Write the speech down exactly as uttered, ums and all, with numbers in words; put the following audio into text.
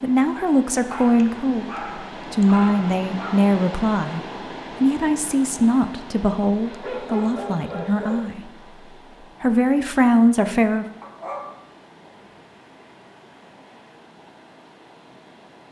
But now her looks are coy and cold, to mine they ne'er reply, and yet I cease not to behold the love light in her eye. Her very frowns are fairer